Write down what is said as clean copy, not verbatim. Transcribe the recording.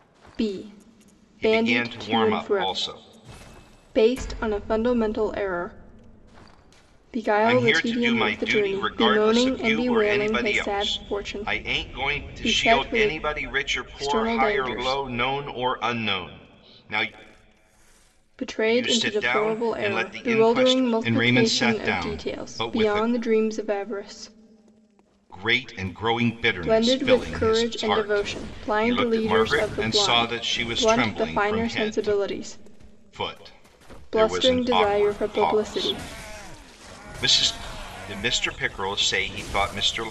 B. He began to warm up also. Based on a fundamental error. Beguile the tedium of the journey, be moaning and bewailing his sad fortune. I ain't going to shield anybody rich or poor, high or low, known or unknown. Now, betrayed into deplorable error, bewildering multiplication of details, beyond the dreams of avarice. Great and growing bitterness blended with courage and devotion, blind leaders of the blind, saw that she was blunt the finer sensibilities. Blustering desire for publicity. Did Mr. Pickerel say he thought Mr.